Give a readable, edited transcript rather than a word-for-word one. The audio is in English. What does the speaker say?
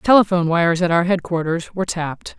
Telephone wires at our headquarters were tapped.